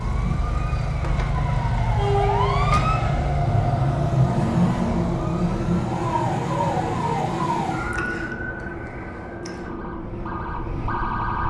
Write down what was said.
(no speech)